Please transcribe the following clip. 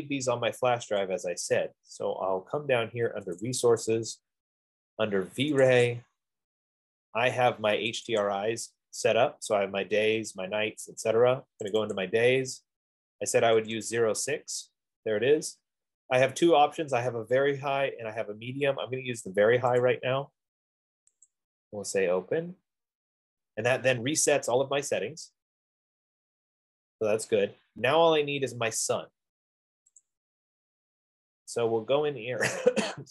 these on my flash drive, as I said. So I'll come down here under Resources, under V-Ray. I have my HDRIs set up. So I have my days, my nights, etc. I'm going to go into my days. I said I would use 0.6. There it is. I have two options. I have a very high and I have a medium. I'm going to use the very high right now. We'll say open. And that then resets all of my settings. So that's good. Now all I need is my sun. So we'll go in here,